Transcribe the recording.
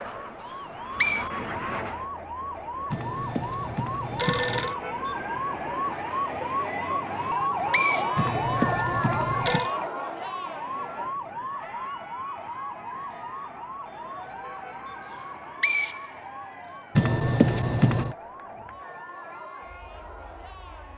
(no speech)